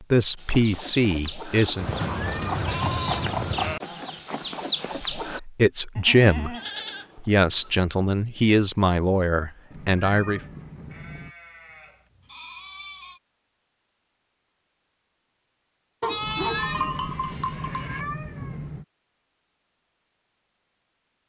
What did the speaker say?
This PC isn't. It's Jim. Yes, gentlemen, he is my lawyer, and I